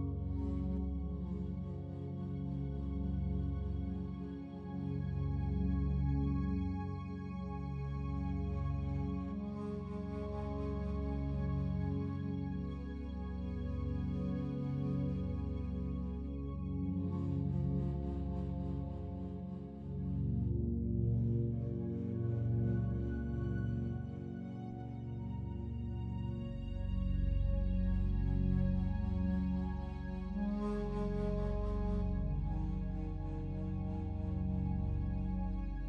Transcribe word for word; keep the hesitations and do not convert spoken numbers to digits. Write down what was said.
(no speech)